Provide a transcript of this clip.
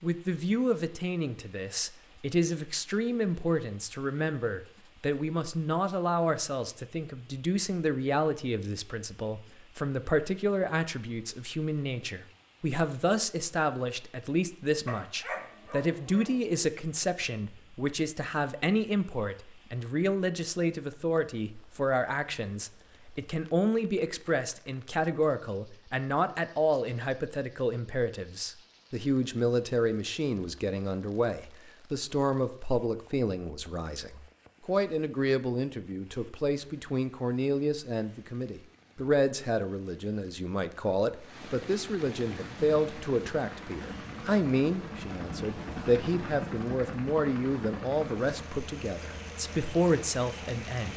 With the view of attaining to this, it is of extreme importance to remember that we must not allow ourselves to think of deducing the reality of this principle from the particular attributes of human nature. We have thus established at least this much, that if duty is a conception which is to have any import and real legislative authority for our actions, it can only be expressed in categorical and not at all in hypothetical imperatives. The huge military machine was getting underway. The storm of public feeling was rising. Quite an agreeable interview took place between Cornelius and the committee. The Reds had a religion, as you might call it, but this religion had failed to attract Peter. "I mean," she answered, "that he'd have been worth more to you than all the rest put together." "It's before itself an end,"